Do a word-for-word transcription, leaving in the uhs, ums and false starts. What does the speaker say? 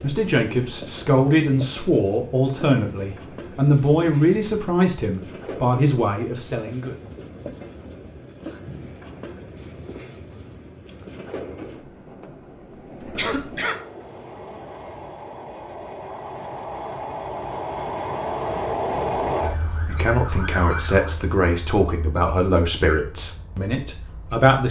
Mister Jacobs scolded and swore alternately, and the boy really surprised him by his way of selling goods. You cannot think how it sets the Greys talking about her low spirits. Minute about the